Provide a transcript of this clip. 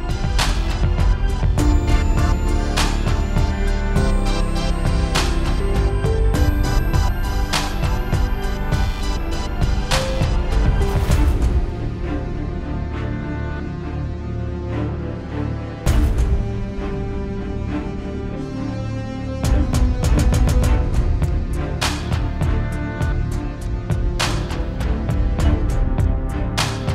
(no speech)